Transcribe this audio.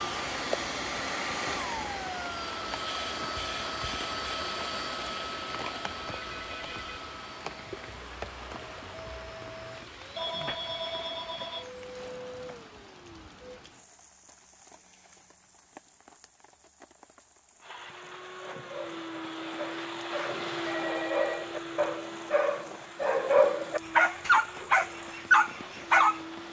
(no speech)